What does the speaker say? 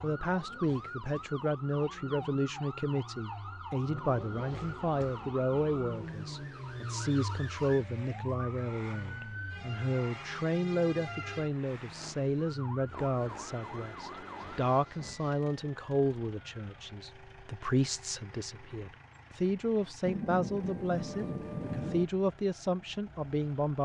For the past week, the Petrograd Military Revolutionary Committee, aided by the rank and file of the railway workers, had seized control of the Nikolai Railroad and hurled trainload after trainload of sailors and Red Guards southwest. Dark and silent and cold were the churches. The priests had disappeared. The Cathedral of St. Basil the Blessed, the Cathedral of the Assumption are being bombarded.